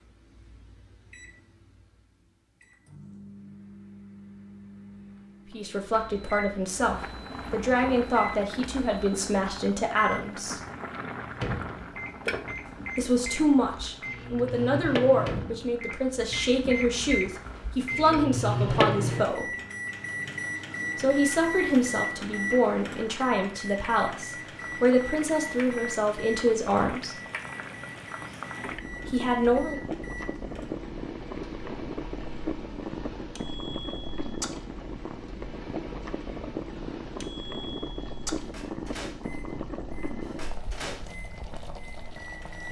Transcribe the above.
Peace reflected part of himself. The dragon thought that he too had been smashed into atoms. This was too much, and with another roar, which made the princess shake in her shoes, he flung himself upon his foe. So he suffered himself to be borne in triumph to the palace, where the princess threw herself into his arms. He had no...